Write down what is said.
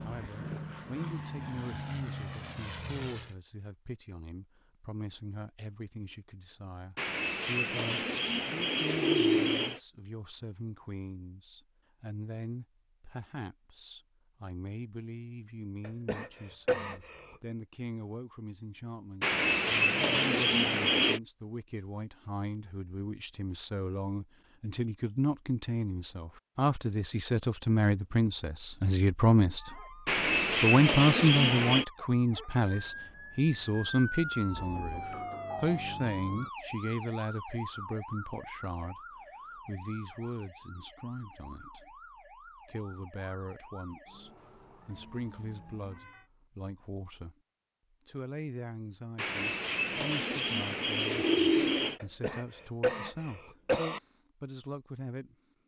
However, when he would take no refusal, but implored her to have pity on him, promising her everything she could desire, she replied, "Keep the words of your 7 queens, and then, perhaps, I may believe you mean what you say." Then the king awoke from his enchantment, and against the wicked white hind who had bewitched him so long, until he could not contain himself. After this he set off to marry the princess, as he had promised. But when passing by the White Queen's palace, he saw some pigeons on the roof. So saying, she gave the lad a piece of broken potsherd with these words inscribed on it: "Kill the bearer at once, and sprinkle his blood like water." To allay their anxiety, Thomas regarded their wishes and set out towards the south. But as luck would have it,